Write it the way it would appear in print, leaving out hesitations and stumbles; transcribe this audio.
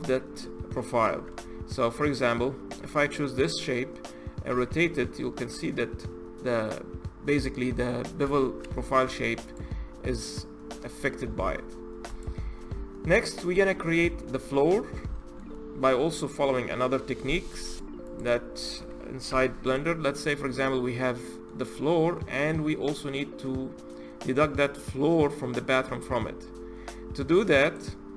that profile. So for example, if I choose this shape and rotate it, you can see that basically the bevel profile shape is affected by it. Next, we're gonna create the floor by also following another techniques that inside Blender. Let's say for example we have the floor and we also need to deduct that floor from the bathroom from it. To do that,